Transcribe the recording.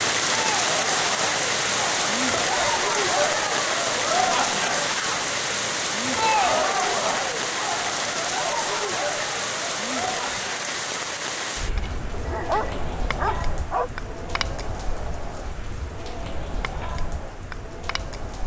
(no speech)